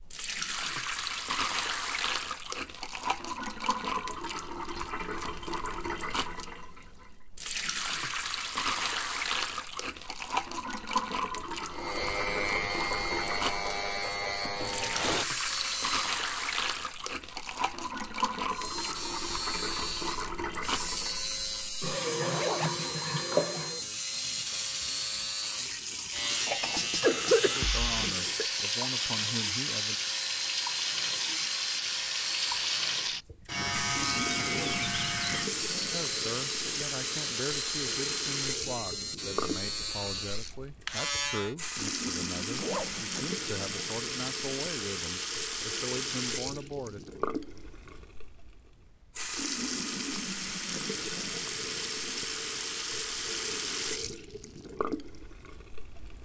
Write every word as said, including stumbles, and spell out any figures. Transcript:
Upon whom he ever Oh, sir, yet I can't bear to see a good clean flock, said the mate apologetically. That's true, answered another. He seems to have a sort of natural way with him, as though he'd been born aboard it.